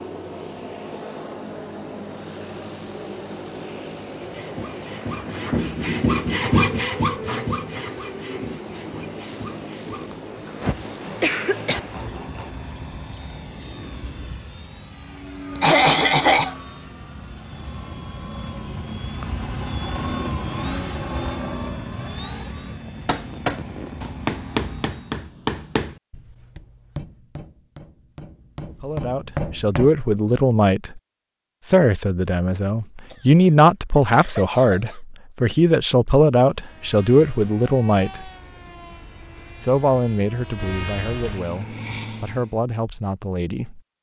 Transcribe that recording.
Pull it out, shall do it with little might. Sir, said the damoiselle, you need not to pull half so hard, for he that shall pull it out shall do it with little might. So Balin made her to bleed by her wit will, but her blood helped not the lady.